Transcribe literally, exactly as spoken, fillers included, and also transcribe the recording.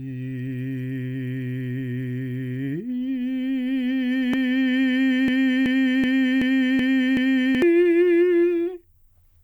(no speech)